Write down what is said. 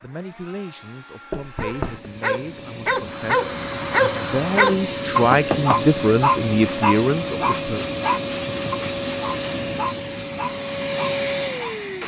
The manipulations of Pompeii have been made, I must confess, a very striking difference in the appearance of the pyramids.